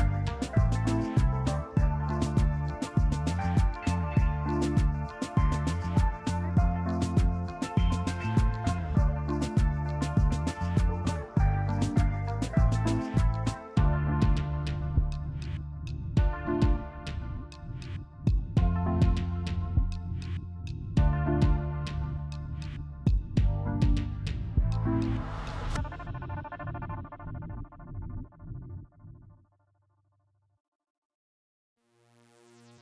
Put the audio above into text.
(no speech)